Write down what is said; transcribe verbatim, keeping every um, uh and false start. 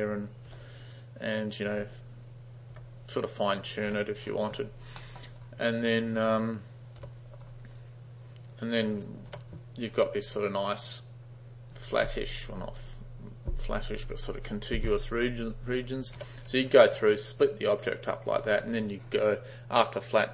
and and you know, sort of fine tune it if you wanted, and then um, and then you've got this sort of nice flattish, well not flattish, but sort of contiguous region, regions. So you go through, split the object up like that, and then you go after flat